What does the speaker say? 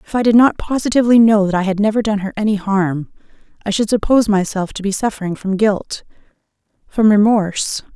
If I did not positively know that I had never done her any harm, I should suppose myself to be suffering from guilt, from remorse,